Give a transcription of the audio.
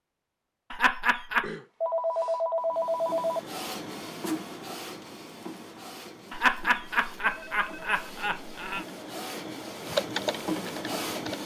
(no speech)